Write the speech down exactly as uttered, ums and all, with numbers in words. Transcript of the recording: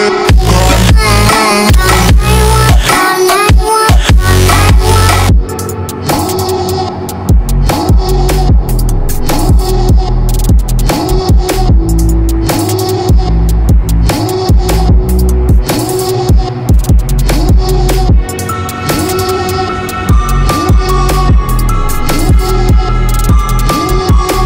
(no speech)